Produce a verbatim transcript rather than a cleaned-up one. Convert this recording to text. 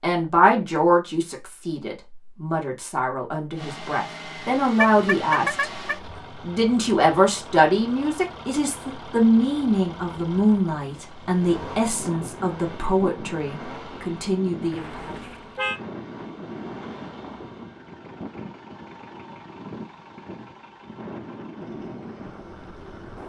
"And by George, you succeeded," muttered Cyril under his breath. Then aloud he asked, "Didn't you ever study music?" "It is the meaning of the moonlight and the essence of the poetry," continued the